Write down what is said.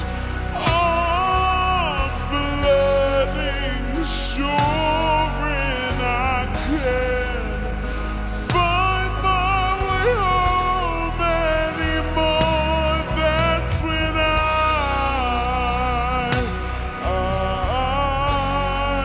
(no speech)